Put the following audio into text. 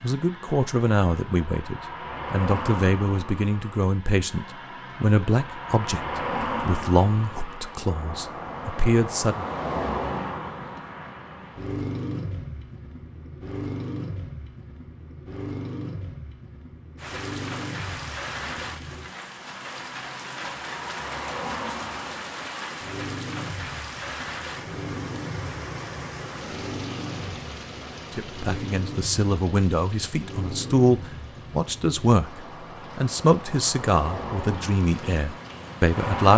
It was a good quarter of an hour that we waited, and Dr. Weber was beginning to grow impatient, when a black object with long hooked claws appeared suddenly. Tipped back against the sill of a window, his feet on a stool, watched us work, and smoked his cigar with a dreamy air. Weber at last